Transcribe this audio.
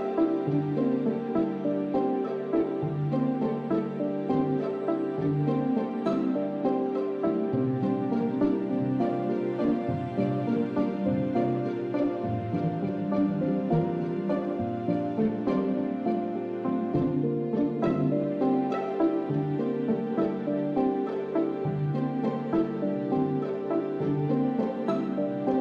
(no speech)